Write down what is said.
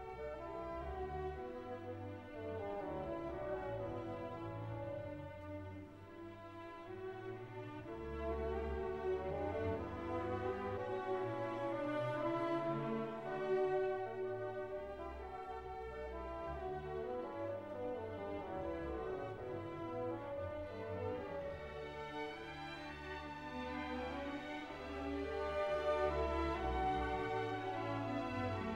(no speech)